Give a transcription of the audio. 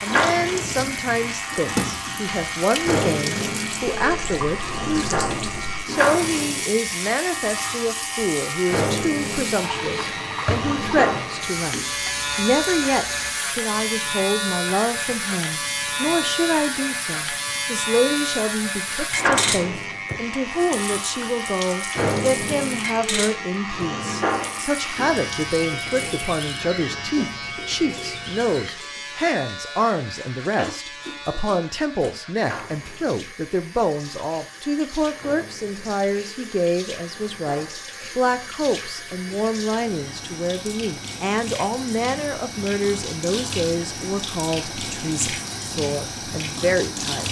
A man sometimes thinks he has won the game who afterwards loses. So he is manifestly a fool who is too presumptuous and who threatens too much. Never yet should I withhold my love from him, nor should I do so. This lady shall be betwixt us both, and to whom that she will go, let him have her in peace. Such havoc did they inflict upon each other's teeth, cheeks, nose, hands, arms, and the rest, upon temples, neck, and throat, that their bones all... To the poor clerks and criers he gave, as was right, black copes and warm linings to wear beneath, and all manner of murders in those days were called treason, sore, and very tight.